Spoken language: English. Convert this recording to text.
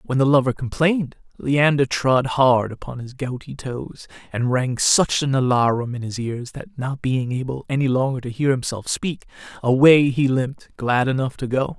When the lover complained, Leander trod hard upon his gouty toes, and rang such an alarum in his ears that, not being able any longer to hear himself speak, away he limped, glad enough to go.